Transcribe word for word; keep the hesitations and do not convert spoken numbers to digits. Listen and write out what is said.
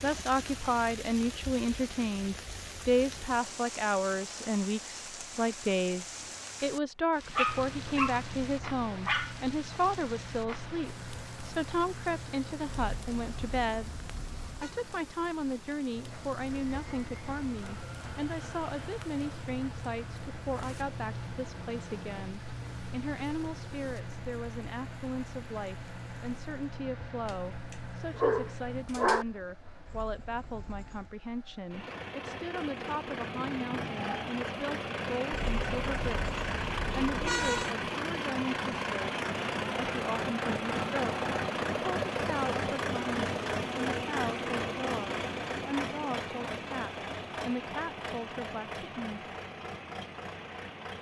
Thus occupied and mutually entertained, days passed like hours, and weeks like days. It was dark before he came back to his home, and his father was still asleep. So Tom crept into the hut and went to bed. I took my time on the journey, for I knew nothing could harm me, and I saw a good many strange sights before I got back to this place again. In her animal spirits there was an affluence of life, and certainty of flow, such as excited my wonder, while it baffled my comprehension. It stood on the top of a high mountain, and is built of gold and silver bricks, and the windows of pure diamond crystals, as the autumn breeze broke. It told the cow of her kindness, and the cow told the dog, and the dog told the cat, and the cat told her black kitten.